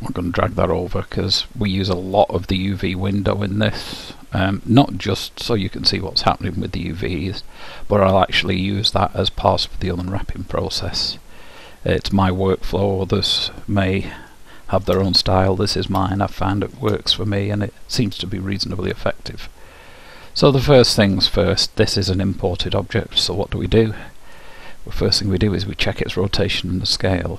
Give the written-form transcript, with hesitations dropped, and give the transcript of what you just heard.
I'm going to drag that over because we use a lot of the UV window in this, not just so you can see what's happening with the UVs, but I'll actually use that as part of the unwrapping process. It's my workflow, others may have their own style. This is mine. I found it works for me and it seems to be reasonably effective. So the first things first, this is an imported object, so what do? The first thing we do is we check its rotation and the scale.